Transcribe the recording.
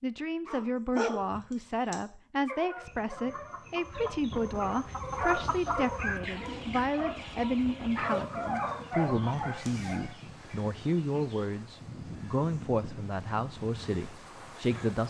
the dreams of your bourgeois who set up, as they express it, a pretty boudoir, freshly decorated, violet, ebony, and calico. Who will not receive you, nor hear your words, going forth from that house or city. Shake the dust